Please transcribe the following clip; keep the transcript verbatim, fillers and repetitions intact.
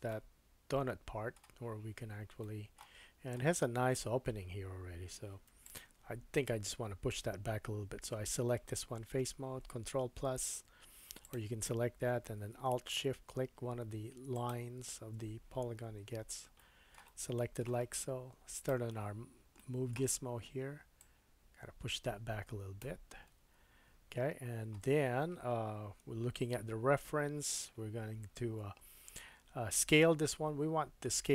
that donut part where we can actually, and it has a nice opening here already, so I think I just want to push that back a little bit. So I select this one, face mode, control plus, or you can select that and then alt shift click one of the lines of the polygon. It gets selected like so. Start on our move gizmo here, gotta push that back a little bit. Okay, and then uh, we're looking at the reference. We're going to uh, uh, scale this one. We want the scale